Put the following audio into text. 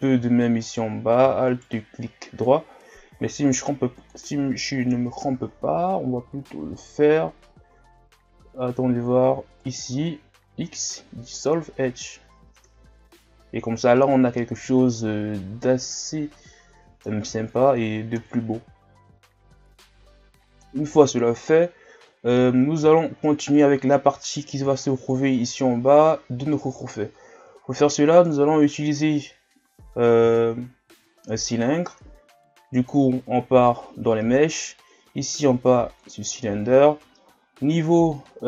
peu de même ici en bas, Alt, clic droit. Mais si je ne me trompe pas, on va plutôt le faire. Attendez voir ici, X, Dissolve Edge. Et comme ça, là, on a quelque chose d'assez sympa et de plus beau. Une fois cela fait, nous allons continuer avec la partie qui va se trouver ici en bas de notre trophée. Pour faire cela, nous allons utiliser un cylindre. Du coup, on part dans les mèches. Ici, on part sur cylinder. Niveau